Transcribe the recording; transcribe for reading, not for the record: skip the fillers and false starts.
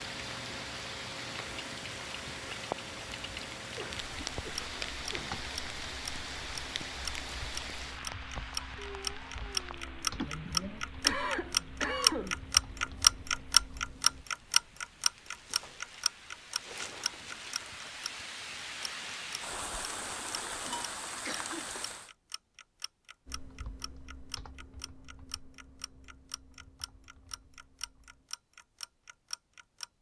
(no speech)